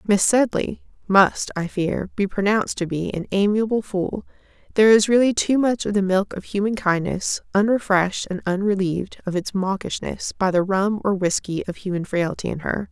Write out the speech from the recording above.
Miss Sedley must, I fear, be pronounced to be an amiable fool. There is really too much of the milk of human kindness, unrefreshed and unrelieved of its mawkishness by the rum or whiskey of human frailty in her.